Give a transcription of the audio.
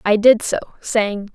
I did so, saying,